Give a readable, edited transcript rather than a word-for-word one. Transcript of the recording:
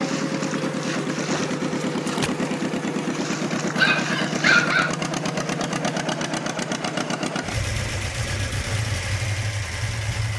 (no speech)